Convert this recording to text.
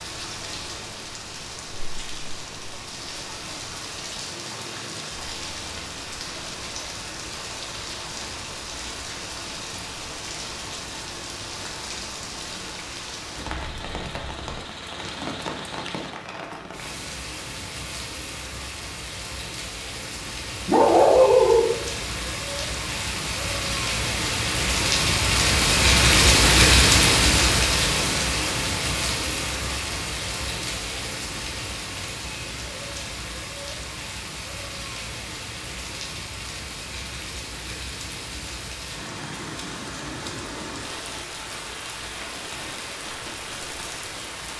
(no speech)